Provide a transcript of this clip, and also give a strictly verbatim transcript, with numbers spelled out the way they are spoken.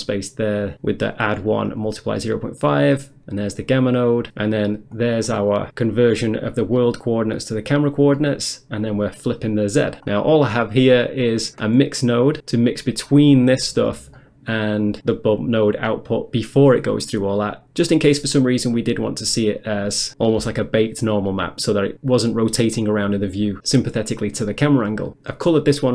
space there with the add one multiply zero point five, and there's the gamma node, and then there's our conversion of the world coordinates to the camera coordinates, and then we're flipping the Z. Now all I have here is a mix node to mix between this stuff and the bump node output before it goes through all that, just in case for some reason we did want to see it as almost like a baked normal map so that it wasn't rotating around in the view sympathetically to the camera angle. I've colored this one